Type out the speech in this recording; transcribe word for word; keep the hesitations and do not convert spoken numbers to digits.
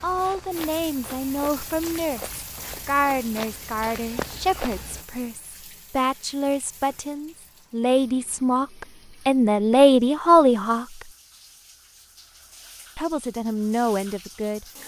all the names I know from nurse, gardener's garter, shepherd's purse, bachelor's buttons, lady smock, and the lady hollyhock. Troubles had done him no end of good,